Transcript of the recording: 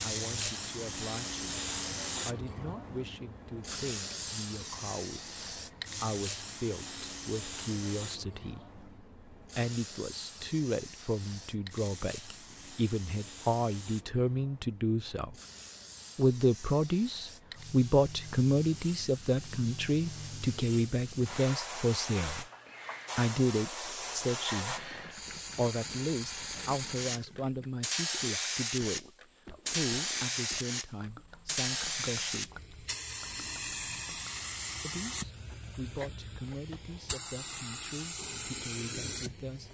I want you to oblige me. I did not wish him to think me a coward. I was filled with curiosity, and it was too late for me to draw back, even had I determined to do so. With the produce, we bought commodities of that country to carry back with us for sale. "I did it," said she, "or at least authorized one of my sisters to do it, who at the same time sang Goshik. We bought commodities of that country to carry back with us